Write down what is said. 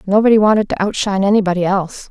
Nobody wanted to outshine anybody else.